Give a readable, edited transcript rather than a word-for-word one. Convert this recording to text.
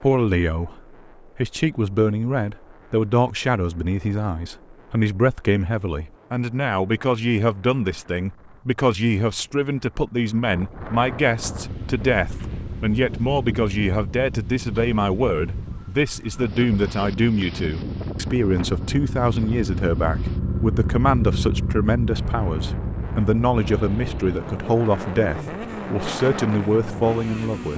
Poor Leo. His cheek was burning red, there were dark shadows beneath his eyes, and his breath came heavily. And now, because ye have done this thing, because ye have striven to put these men, my guests, to death, and yet more because ye have dared to disobey my word, this is the doom that I doom you to. Experience of 2,000 years at her back, with the command of such tremendous powers, and the knowledge of a mystery that could hold off death, was certainly worth falling in love with.